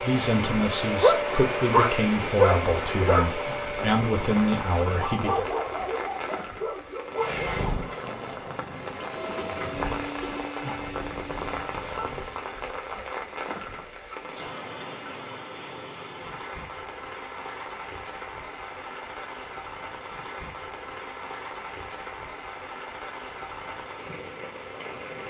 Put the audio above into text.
These intimacies quickly became horrible to him, and within the hour he began.